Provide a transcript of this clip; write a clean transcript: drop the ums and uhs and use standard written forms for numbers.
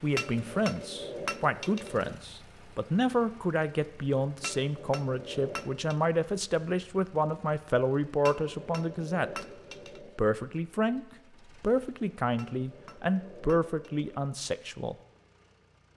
We had been friends, quite good friends, but never could I get beyond the same comradeship which I might have established with one of my fellow reporters upon the Gazette. Perfectly frank, perfectly kindly, and perfectly unsexual.